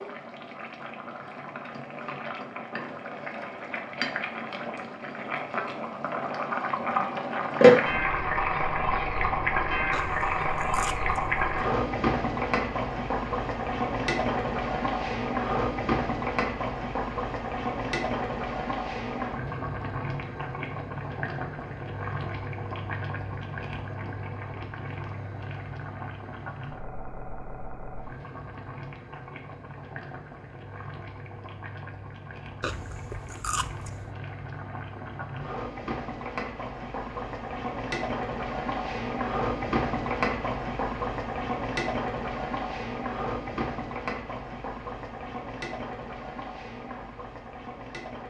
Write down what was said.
(no speech)